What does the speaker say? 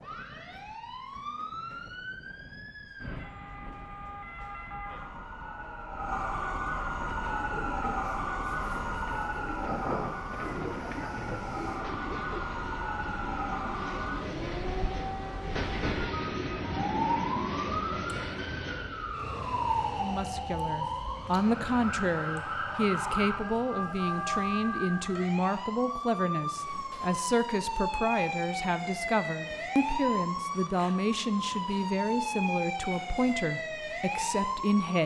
Muscular. On the contrary, he is capable of being trained into remarkable cleverness, as circus proprietors have discovered. In appearance, the Dalmatian should be very similar to a pointer, except in head.